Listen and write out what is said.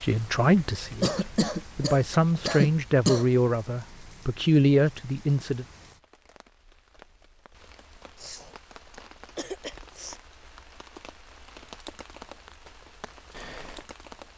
She had tried to see it, but by some strange devilry or other, peculiar to the incident,